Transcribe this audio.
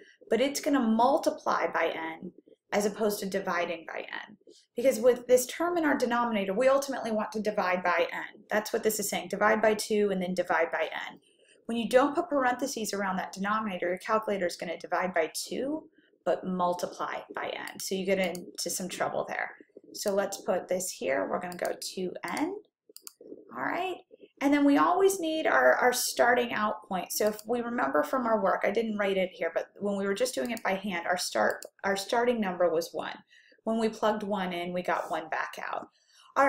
but it's going to multiply by n as opposed to dividing by n. Because with this term in our denominator, we ultimately want to divide by n. That's what this is saying, divide by 2 and then divide by n. When you don't put parentheses around that denominator, your calculator is going to divide by 2, but multiply by n. So you get into some trouble there. So let's put this here. We're going to go 2n. All right. And then we always need our starting out point. So if we remember from our work, I didn't write it here, but when we were just doing it by hand, our starting number was 1. When we plugged 1 in, we got 1 back out.